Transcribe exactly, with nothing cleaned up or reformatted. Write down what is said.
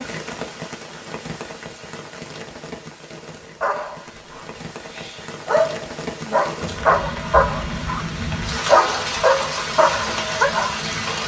(no speech)